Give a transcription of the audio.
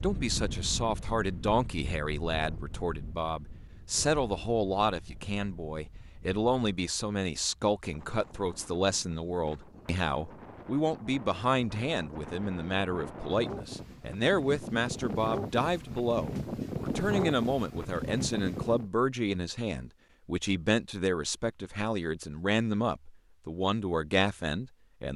"Don't be such a soft-hearted donkey, Harry, lad," retorted Bob. "Settle the whole lot if you can, boy. It'll only be so many skulking cutthroats the less in the world. Anyhow, we won't be behindhand with him in the matter of politeness." And therewith Master Bob dived below, returning in a moment with our ensign and club burgee in his hand, which he bent to their respective halyards and ran them up, the one to our gaff end,